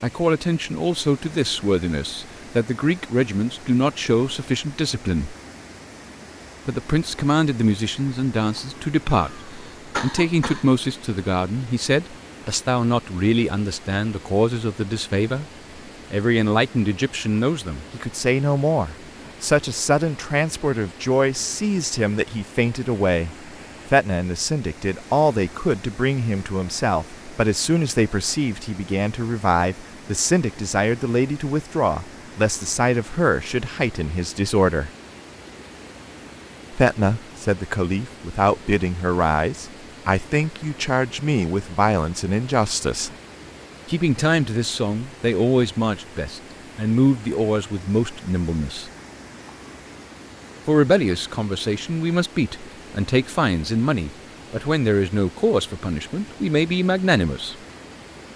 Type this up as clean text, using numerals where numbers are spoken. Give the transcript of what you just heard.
I call attention also to this worthiness, that the Greek regiments do not show sufficient discipline. But the prince commanded the musicians and dancers to depart, and taking Thutmosis to the garden, he said, "Dost thou not really understand the causes of the disfavour? Every enlightened Egyptian knows them." He could say no more. Such a sudden transport of joy seized him that he fainted away. Fetnah and the syndic did all they could to bring him to himself, but as soon as they perceived he began to revive, the syndic desired the lady to withdraw, lest the sight of her should heighten his disorder. "Fetnah," said the Caliph, without bidding her rise, "I think you charge me with violence and injustice." Keeping time to this song, they always marched best, and moved the oars with most nimbleness. For rebellious conversation we must beat, and take fines in money, but when there is no cause for punishment, we may be magnanimous.